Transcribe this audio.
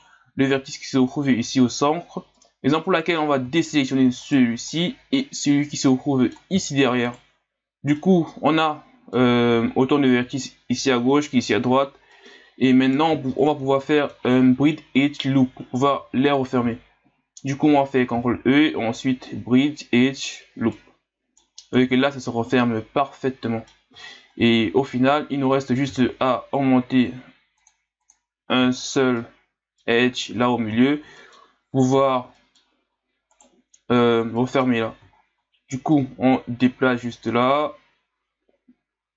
le vertice qui se retrouve ici au centre, raison pour laquelle on va désélectionner celui-ci et celui qui se retrouve ici derrière. Du coup, on a autant de vertices ici à gauche qu'ici à droite, et maintenant on va pouvoir faire un bridge edge loop pour pouvoir les refermer. Du coup, on va faire CTRL E, ensuite bridge edge loop. Vous voyez que là, ça se referme parfaitement. Et au final, il nous reste juste à augmenter un seul edge là au milieu, pouvoir refermer là. Du coup, on déplace juste là,